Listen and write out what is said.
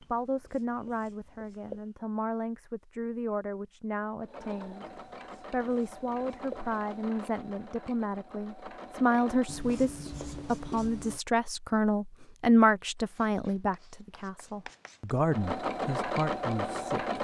Baldos could not ride with her again until Marlanx withdrew the order which now obtained. Beverly swallowed her pride and resentment diplomatically, smiled her sweetest upon the distressed colonel, and marched defiantly back to the castle. Garden, his heart grew sick.